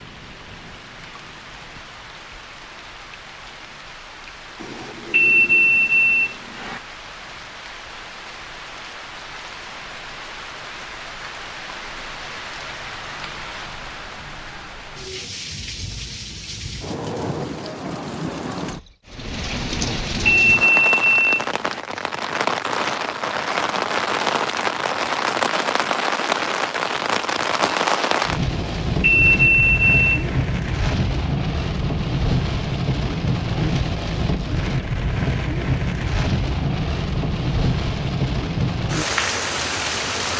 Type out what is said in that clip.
(no speech)